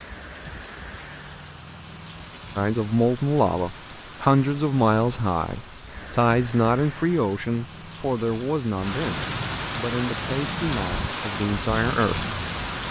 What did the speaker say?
Kinds of molten lava, hundreds of miles high, tides not in free ocean, for there was none then, but in the pasty mass of the entire Earth.